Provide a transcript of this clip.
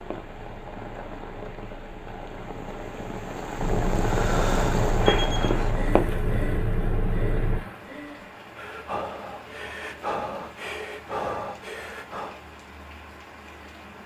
(no speech)